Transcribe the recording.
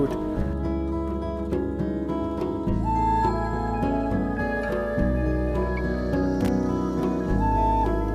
(no speech)